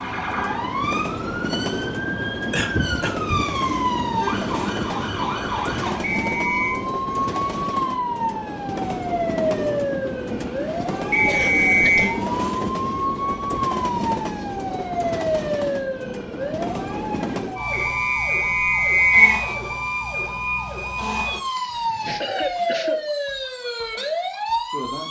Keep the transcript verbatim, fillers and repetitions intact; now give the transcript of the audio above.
Buradan